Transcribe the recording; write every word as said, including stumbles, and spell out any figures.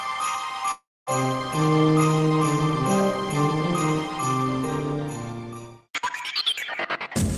(no speech)